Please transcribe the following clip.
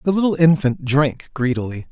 The little infant drank greedily.